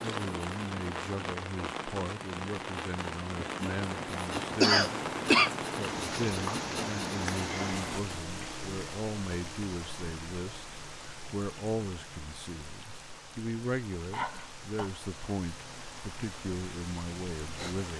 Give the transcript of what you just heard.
Everyone may juggle his part in representing honest men upon the stage, but within and in his own bosom, where all may do as they list, where all is concealed. To be regular, there's the point, particular in my way of living.